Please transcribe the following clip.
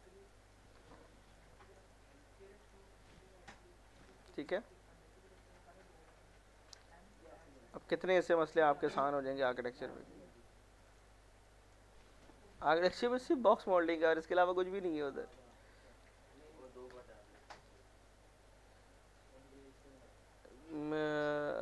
ठीक है, अब कितने ऐसे मसले आपके आसान हो जाएंगे आर्किटेक्चर में। आर्किटेक्चर में सिर्फ बॉक्स मॉडलिंग है और इसके अलावा कुछ भी नहीं है उधर।